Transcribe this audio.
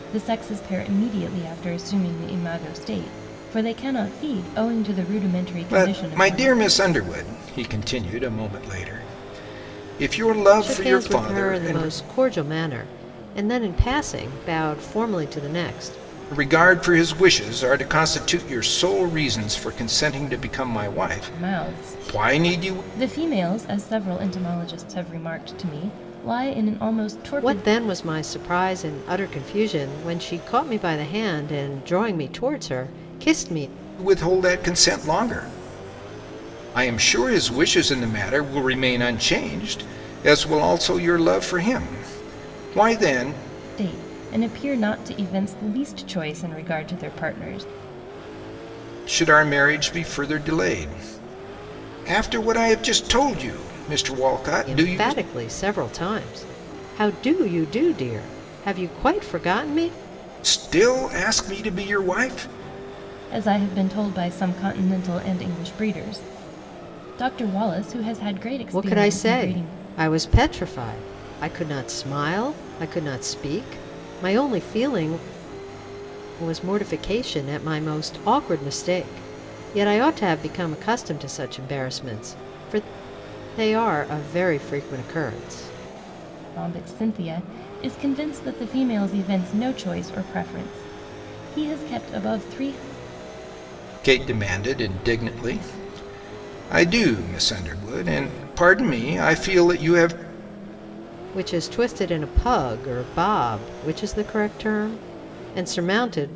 the sexes pair immediately after assuming the imago state, for they cannot feed owing to the rudimentary condition of... But, my dear Miss Underwood, he continued a moment later, if your love for your father... Shook hands with her in the most cordial manner, and then in passing bowed formally to the next. Regard for his wishes are to constitute your sole reasons for consenting to become my wife. Mouths. Why need you... The females, as several entomologists have remarked to me, lie in an almost torpid... What then was my surprise and utter confusion when she caught me by the hand and, drawing me towards her, kissed me. Withhold that consent longer. I am sure his wishes in the matter will remain unchanged, as will also your love for him. Why then... and appear not to evince the least choice in regard to their partners. Should our marriage be further delayed? After what I have just told you, Mr. Walcott, do you... Emphatically several times. How do you do, dear? Have you quite forgotten me? Still ask me to be your wife? As I have been told by some continental and English breeders. Dr. Wallace, who has had great experience... What could I say? I was petrified. I could not smile. I could not speak. My only feeling was mortification at my most awkward mistake. Yet I ought to have become accustomed to such embarrassments, for they are of very frequent occurrence. Bombyx Cynthia is convinced that the females evince no choice or preference. He has kept above 3... Kate demanded indignantly. I do, Miss Underwood, and pardon me, I feel that you have... Which is twisted in a pug, or bob, which is the correct term, and surmounted